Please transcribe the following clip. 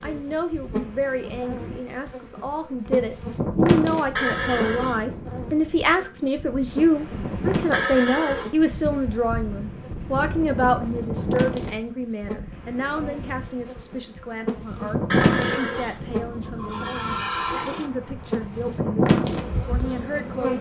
I know he will be very angry and ask us all who did it, and you know I can't tell a lie. And if he asks me if it was you, I cannot say no." He was still in the drawing room, walking about in a disturbed and angry manner, and now and then casting a suspicious glance upon Arthur, who sat pale and trembling, looking at the picture of guilt in his eyes, for he had heard Chloe